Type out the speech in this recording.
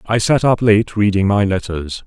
I sat up late reading my letters.